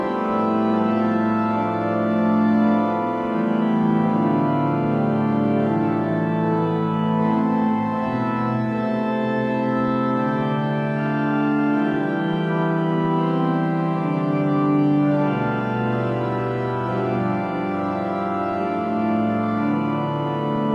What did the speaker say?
(no speech)